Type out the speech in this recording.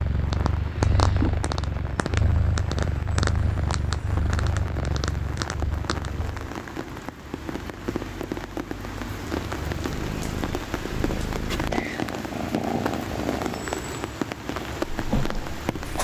(no speech)